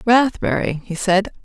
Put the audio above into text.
"Rathbury," he said.